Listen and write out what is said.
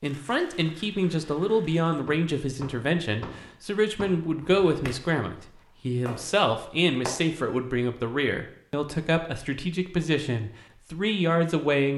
In front and keeping just a little beyond the range of his intervention, Sir Richmond would go with Miss Grammont. He himself and Miss Seyffert would bring up the rear. Hill took up a strategic position 3 yards away